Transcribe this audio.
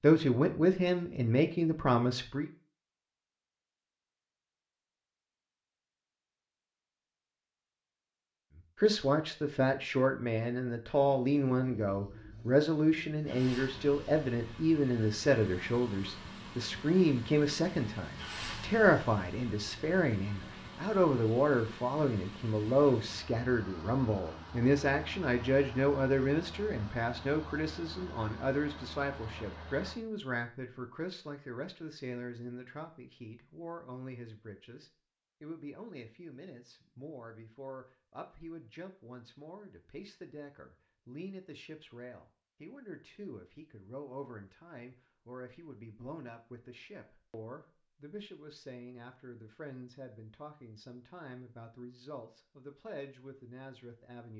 Those who went with him in making the promise Chris watched the fat, short man and the tall, lean one go, resolution and anger still evident even in the set of their shoulders. The scream came a second time, terrified and despairing, and out over the water following it came a low, scattered rumble. In this action I judged no other minister and passed no criticism on others' discipleship. Dressing was rapid, for Chris, like the rest of the sailors in the tropic heat, wore only his breeches. It would be only a few minutes more before up he would jump once more to pace the deck or lean at the ship's rail. He wondered, too, if he could row over in time, or if he would be blown up with the ship. Or, the bishop was saying, after the friends had been talking some time about the results of the pledge with the Nazareth Avenue